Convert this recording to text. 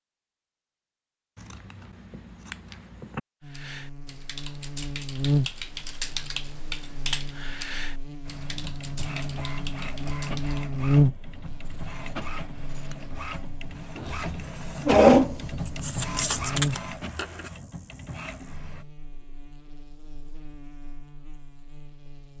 (no speech)